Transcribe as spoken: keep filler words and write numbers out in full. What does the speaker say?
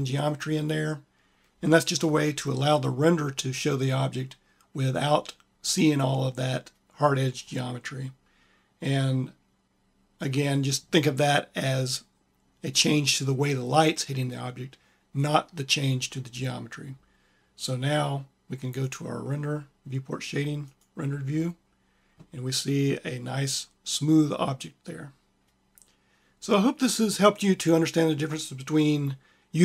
geometry in there. And that's just a way to allow the renderer to show the object without seeing all of that hard edge geometry. And again, just think of that as a change to the way the light's hitting the object, not the change to the geometry. So now we can go to our render, viewport shading, rendered view, and we see a nice smooth object there. So I hope this has helped you to understand the difference between